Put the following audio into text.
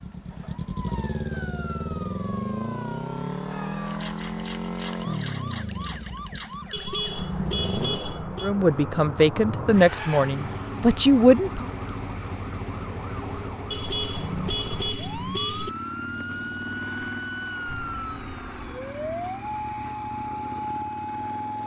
The room would become vacant the next morning. But you wouldn't?